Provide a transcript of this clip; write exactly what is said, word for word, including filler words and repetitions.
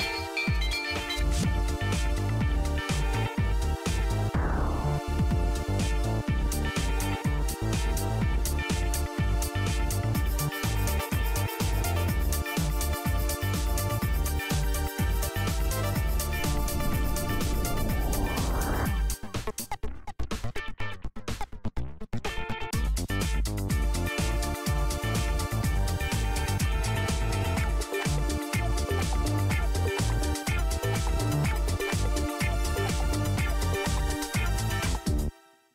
(no speech)